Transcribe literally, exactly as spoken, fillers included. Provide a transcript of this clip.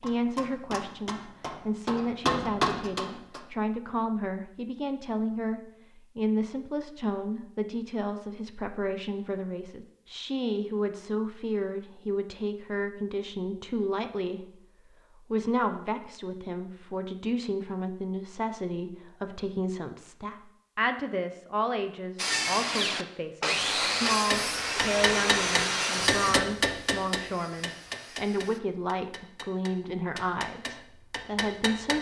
He answered her questions, and seeing that she was agitated, trying to calm her, he began telling her in the simplest tone the details of his preparation for the races. She, who had so feared he would take her condition too lightly, was now vexed with him for deducing from it the necessity of taking some step. Add to this all ages, all sorts of faces, small, pale young women, and bronze longshoremen, and a wicked light gleamed in her eyes that had been so